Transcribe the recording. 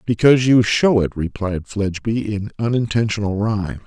"Because you show it," replied Fledgeby in unintentional rhyme.